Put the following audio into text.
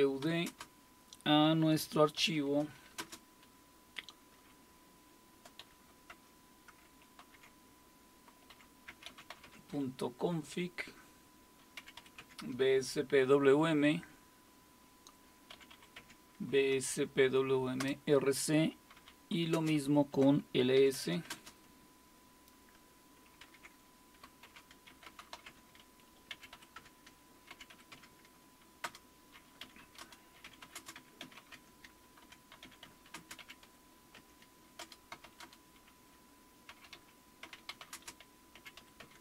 a nuestro archivo .config bspwm rc y lo mismo con ls